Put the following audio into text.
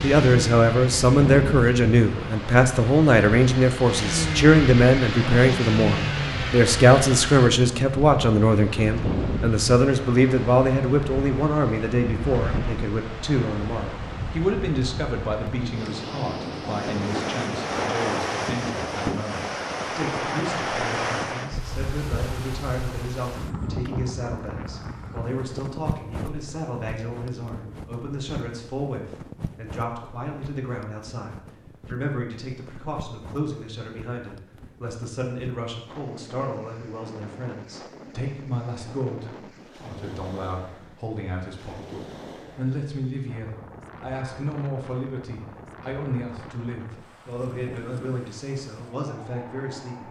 The others, however, summoned their courage anew and passed the whole night arranging their forces, cheering the men and preparing for the morn. Their scouts and skirmishers kept watch on the northern camp, and the Southerners believed that while they had whipped only one army the day before, they could whip two on the morrow. He would have been discovered by the beating of his heart by any mischance of defending at that moment. Dick said goodnight and retired with his outfit, taking his saddlebags. While they were still talking, he put his saddlebags over his arm, opened the shutter its full width, and dropped quietly to the ground outside, remembering to take the precaution of closing the shutter behind him, lest the sudden inrush of cold startle the Lemuels and their friends. "Take my last gold," uttered Don Lau, holding out his pocketbook, "and let me live here. I ask no more for liberty. I only ask to live." Although he had been unwilling to say so, was in fact very sleepy.